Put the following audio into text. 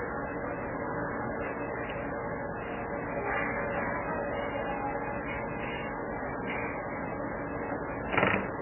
(no speech)